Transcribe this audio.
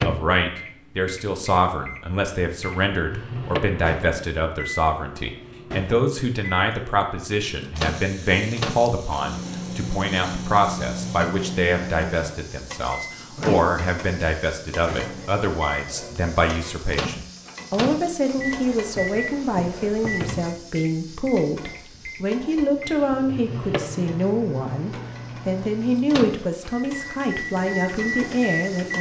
of right, they are still sovereign unless they have surrendered or been divested of their sovereignty. And those who deny the proposition have been vainly called upon to point out the process by which they have divested themselves, or have been divested of it, otherwise than by usurpation. All of a sudden he was awakened by feeling himself being pulled. When he looked around he could see no one, and then he knew it was Tommy's kite flying up in the air that